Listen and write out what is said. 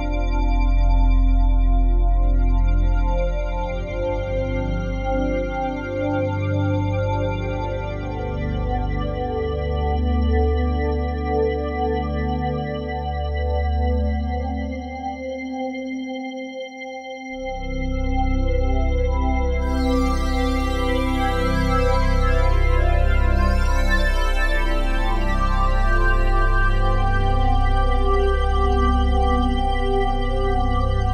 (no speech)